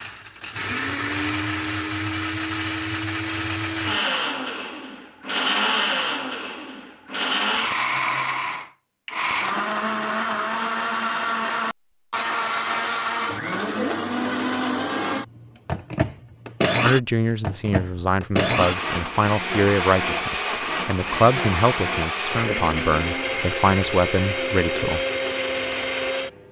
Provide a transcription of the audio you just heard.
100 juniors and seniors resigned from their clubs in the final fury of righteousness, and the clubs in helplessness turned upon Byrne their finest weapon, ridicule.